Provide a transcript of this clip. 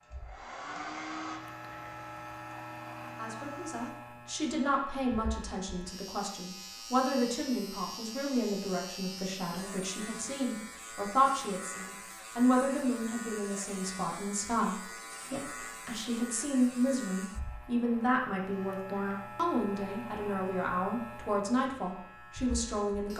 As for Lisa, she did not pay much attention to the question whether the chimney pot was really in the direction of the shadow which she had seen, or thought she had seen, and whether the moon had been in the same spot in the sky. Yet, as she had seen misery, even that might be worthwhile. The following day, at an earlier hour, towards nightfall, she was strolling in the garden.